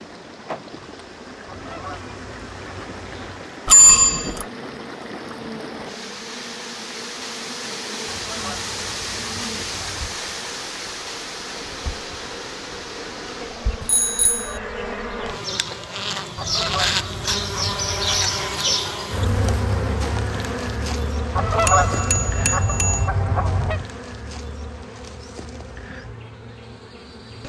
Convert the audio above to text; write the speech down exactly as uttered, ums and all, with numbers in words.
(no speech)